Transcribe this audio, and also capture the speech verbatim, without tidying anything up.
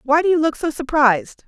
Why do you look so surprised?